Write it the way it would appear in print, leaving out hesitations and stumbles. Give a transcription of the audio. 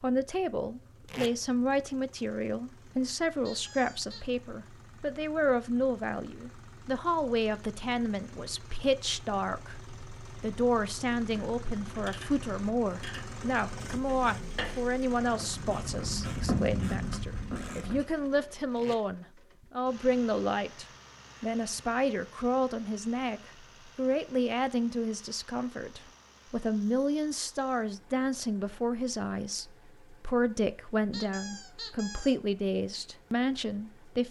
On the table lay some writing material and several scraps of paper, but they were of no value. The hallway of the tenement was pitch dark, the door standing open for a foot or more. "Now, come on, before anyone else spots us," exclaimed Baxter. "If you can lift him alone, I'll bring the light." Then a spider crawled on his neck, greatly adding to his discomfort. With a million stars dancing before his eyes, poor Dick went down, completely dazed. Mansion, they